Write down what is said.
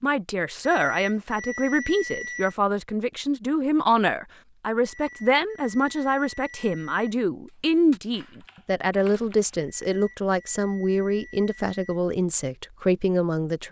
My dear sir, I emphatically repeat it. Your father's convictions do him honour. I respect them as much as I respect him. I do, indeed. That at a little distance it looked like some weary, indefatigable insect creeping among the trees.